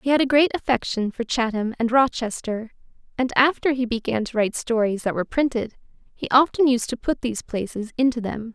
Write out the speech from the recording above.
He had a great affection for Chatham and Rochester, and after he began to write stories that were printed, he often used to put these places into them.